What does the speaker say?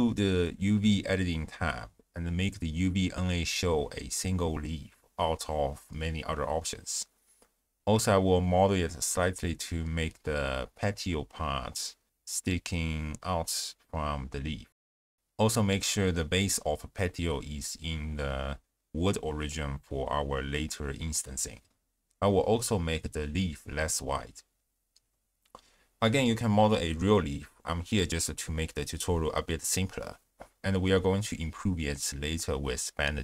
the UV editing tab and make the UVNA show a single leaf out of many other options. Also, I will model it slightly to make the petiole part sticking out from the leaf. Also, make sure the base of a petiole is in the wood origin for our later instancing. I will also make the leaf less wide. Again, you can model a real leaf. I'm here just to make the tutorial a bit simpler, and we are going to improve it later with banded